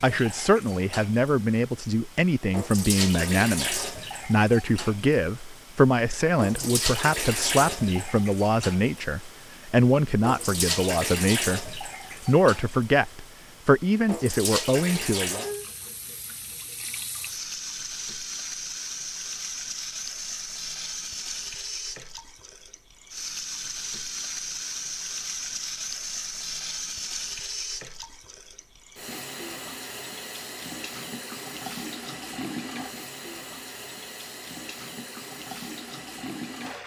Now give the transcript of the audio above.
I should certainly have never been able to do anything from being magnanimous, neither to forgive, for my assailant would perhaps have slapped me from the laws of nature, and one cannot forgive the laws of nature, nor to forget, for even if it were owing to the law.